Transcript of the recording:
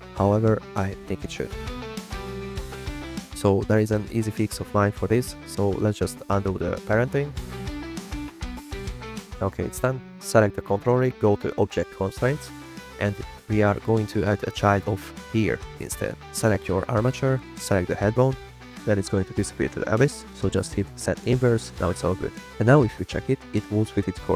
However, I think it should. So there is an easy fix of mine for this. So let's just undo the parenting. Okay, it's done. Select the control rig, go to object constraints, and we are going to add a child of here instead. Select your armature, select the head bone, then it's going to disappear to the abyss, so just hit set inverse, now it's all good. And now if you check it, it moves with its coordinates.